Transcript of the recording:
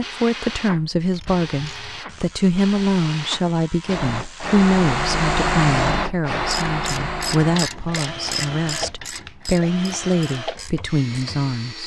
forth the terms of his bargain, that to him alone shall I be given, who knows how to climb the perilous mountain, without pause or rest, bearing his lady between his arms.